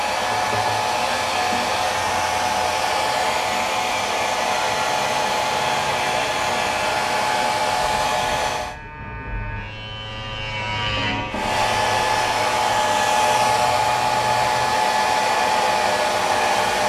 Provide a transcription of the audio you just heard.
(no speech)